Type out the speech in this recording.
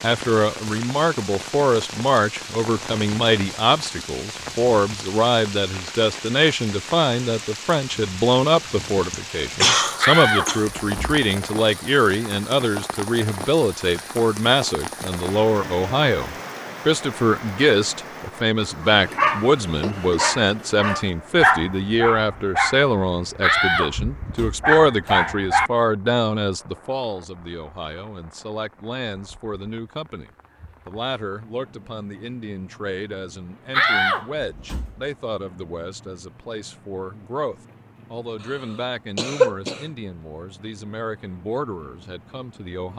After a remarkable forest march overcoming mighty obstacles, Forbes arrived at his destination to find that the French had blown up the fortifications, some of the troops retreating to Lake Erie and others to rehabilitate Fort Massac on the lower Ohio. Christopher Gist, a famous backwoodsman, was sent 1750, the year after Céloron's expedition, to explore the country as far down as the falls of the Ohio and select lands for the new company. The latter looked upon the Indian trade as an entering wedge. They thought of the West as a place for growth. Although driven back in numerous Indian wars, these American borderers had come to the Ohio